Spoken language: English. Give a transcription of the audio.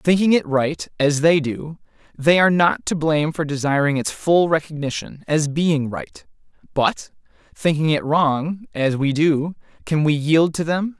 Thinking it right, as they do, they are not to blame for desiring its full recognition as being right. But, thinking it wrong, as we do, can we yield to them